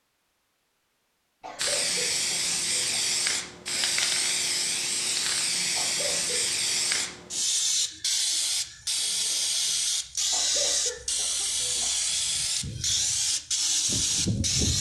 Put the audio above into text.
(no speech)